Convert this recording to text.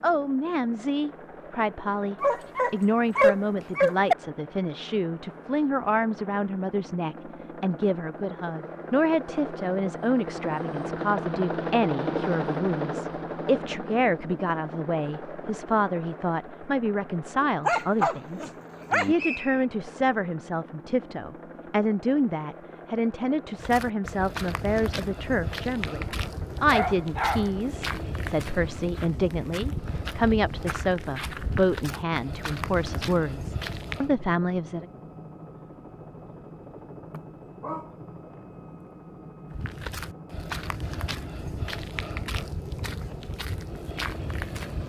Oh, Mamsie, cried Polly, ignoring for a moment the delights of the finished shoe, to fling her arms around her mother's neck and give her a good hug. Nor had Tifto in his own extravagance caused the Duke any curable wounds. If Tregear could be got out of the way, his father, he thought, might be reconciled to other things. He had determined to sever himself from Tifto, and in doing that, had intended to sever himself from affairs of the turf generally. "I didn't tease," said Percy indignantly, coming up to the sofa, boat in hand, to enforce his words. Of the family of Zedekiah.